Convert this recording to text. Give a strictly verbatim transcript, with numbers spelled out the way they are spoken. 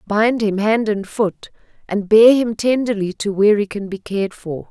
Bind him hand and foot, and bear him tenderly to where he can be cared for.